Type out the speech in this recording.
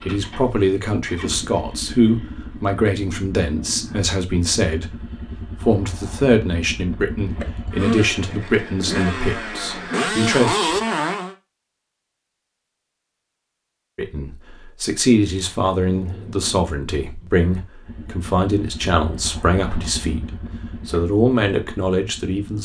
It is properly the country of the Scots, who, migrating from thence, as has been said, formed the third nation in Britain, in addition to the Britons and the Picts. Britain succeeded his father in the sovereignty. Spring, confined in its channels, sprang up at his feet, so that all men acknowledged that even